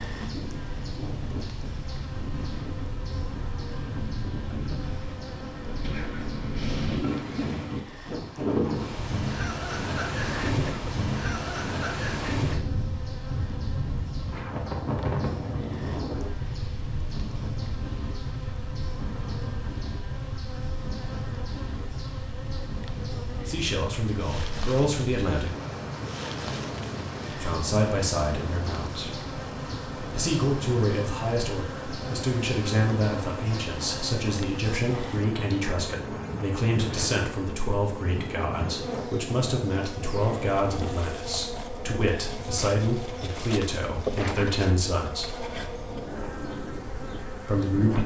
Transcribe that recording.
Seashells from the Gulf, pearls from the Atlantic, found side by side in their pouch. The sea gold jewelry of the highest order. The student should examine that of the ancients, such as the Egyptian, Greek, and Etruscan. They claimed descent from the 12 Greek gods, which must have meant the 12 gods of Atlantis, to wit, Poseidon and Cleito and their 10 sons. From the ruby